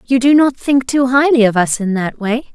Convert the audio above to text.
You do not think too highly of us in that way?